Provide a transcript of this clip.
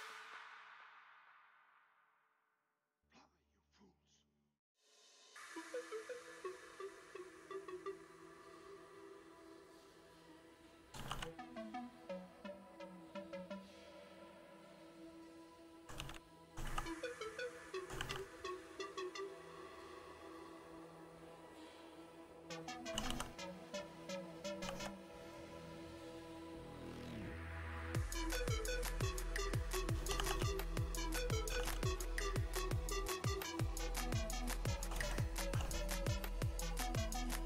Fly, you fools.